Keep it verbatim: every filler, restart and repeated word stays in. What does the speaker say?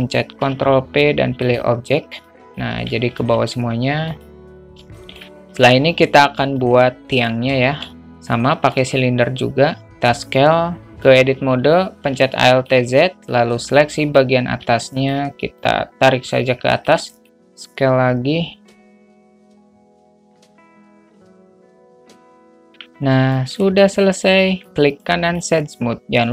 Pencet Ctrl P dan pilih objek. Nah, jadi ke bawah semuanya. Setelah ini kita akan buat tiangnya ya. Sama pakai silinder juga. Kita scale ke edit mode, pencet Alt Z, lalu seleksi bagian atasnya, kita tarik saja ke atas. Scale lagi. Nah, sudah selesai. Klik kanan Set Smooth. Jangan